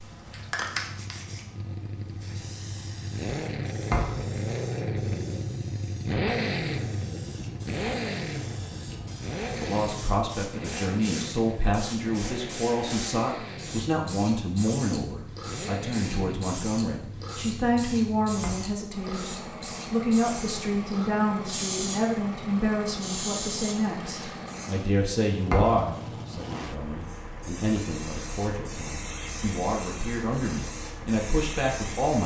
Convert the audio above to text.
The lost prospect of a journey and sole passenger with this quarrelsome sot was not one to mourn over. I turned towards Montgomery. She thanked me warmly and hesitated, looking up the street and down the street in evident embarrassment what to say next. "I dare say you are," said Montgomery, in anything but a cordial tone. Water appeared under me, and I pushed back with all my